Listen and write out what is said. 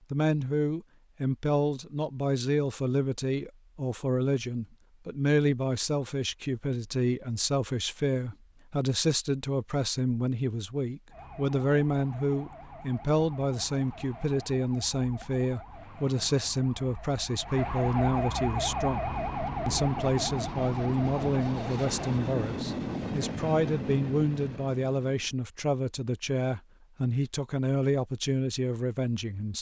the men who, impelled not by zeal for liberty or for religion, but merely by selfish cupidity and selfish fear, had assisted to oppress him when he was weak, were the very men who, impelled by the same cupidity and the same fear, would assist him to oppress his people now that he was strong. In some places by the remodelling of the western boroughs. His pride had been wounded by the elevation of Trevor to the chair, and he took an early opportunity of revenging himself.